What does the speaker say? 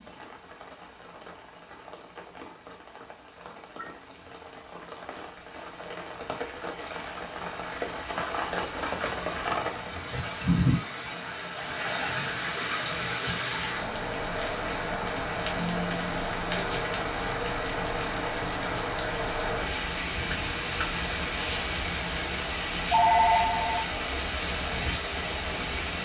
(no speech)